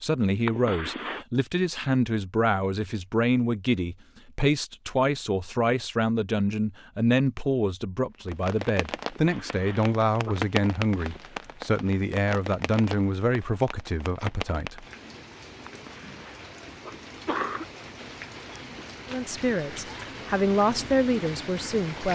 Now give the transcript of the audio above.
Suddenly he arose, lifted his hand to his brow as if his brain were giddy, paced twice or thrice round the dungeon, and then paused abruptly by the bed. The next day Danglars was again hungry. Certainly the air of that dungeon was very provocative of appetite. Spirits, having lost their leaders, were soon quelled.